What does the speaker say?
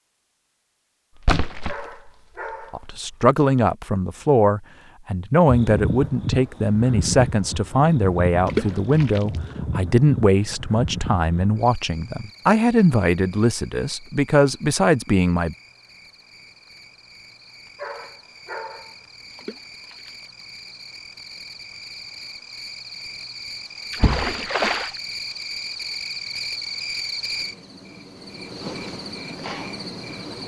Struggling up from the floor, and knowing that it wouldn't take them many seconds to find their way out through the window, I didn't waste much time in watching them. I had invited Lycidas because, besides being my